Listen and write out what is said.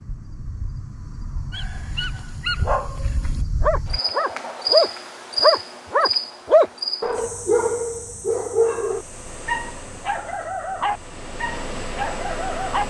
(no speech)